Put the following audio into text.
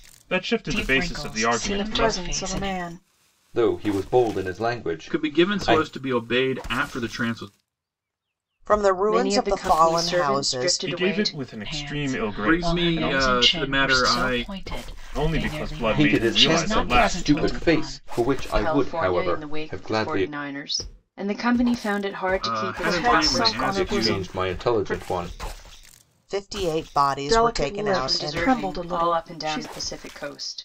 That shifted the basis of the argument. The presence of a man. Though he was bold in his language. Could be given so as to be obeyed after the trance was... From the ruins of the fallen houses. He gave it with an extreme ill grace. Brings me to the matter only because Blood made his realize at last. Stupid face, for which I would, however, have gladly... And the company found it hard to keep its head sunk on a bosom. My intelligent one. 58 bodies were taken out and trembled a little all up and down the Pacific coast.